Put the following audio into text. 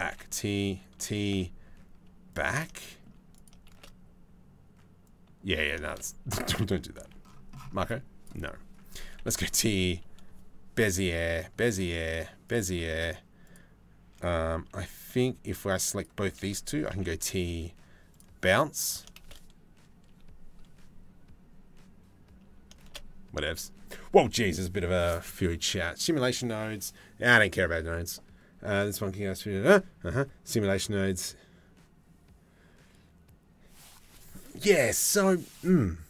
back, T, back. Yeah, no, don't do that. Marco? No. Let's go T, Bezier. I think if I select both these two, I can go T, bounce. Whatevs. Whoa, geez, there's a bit of a Fury chat. Simulation nodes. I don't care about nodes. This one can go through. Simulation nodes. Yeah, so